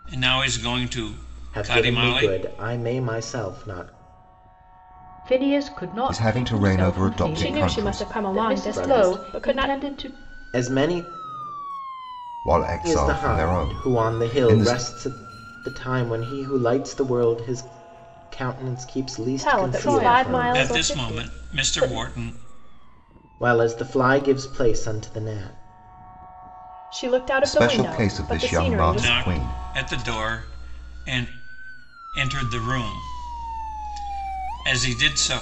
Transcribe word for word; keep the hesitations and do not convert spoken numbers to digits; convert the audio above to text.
And now he's going to have given me good, I may myself not. Phineas could not. He's having to reign over adopted countries. She knew she must have come along this low, but could not intended to. As many. While exiled from their own. Who on the hill rests at the time when he who lights the world his countenance keeps least concealed. At this moment, Mister Wharton. While as the fly gives place unto the gnat. She looked out of the window. A special case of this young mouse queen. At the door and entered the room. As he did so,